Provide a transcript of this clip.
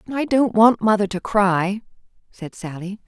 "I don't want Mother to cry," said Sally.